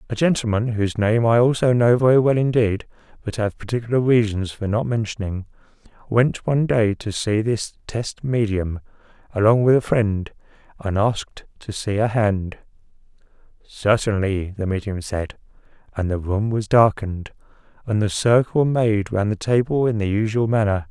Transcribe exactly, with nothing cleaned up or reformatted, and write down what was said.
A gentleman whose name I also know very well indeed, but have particular reasons for not mentioning, went one day to see this test medium, along with a friend, and asked to see a hand. "Certainly," the medium said, and the room was darkened, and the circle made round the table in the usual manner.